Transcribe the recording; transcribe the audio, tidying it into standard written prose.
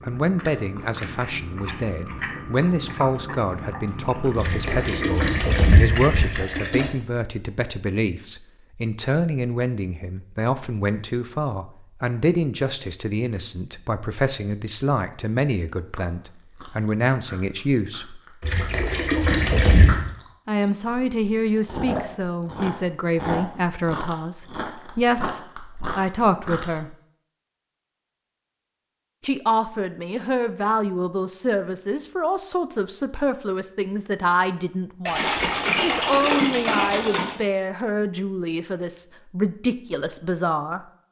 And when bedding as a fashion was dead, when this false god had been toppled off his pedestal, and his worshippers had been converted to better beliefs, in turning and rending him they often went too far, and did injustice to the innocent by professing a dislike to many a good plant, and renouncing its use. "I am sorry to hear you speak so," he said gravely, after a pause. "Yes, I talked with her. She offered me her valuable services for all sorts of superfluous things that I didn't want. If only I would spare her Julie for this ridiculous bazaar."